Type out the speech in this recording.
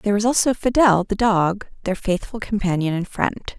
There was also Fidel, the dog, their faithful companion and friend.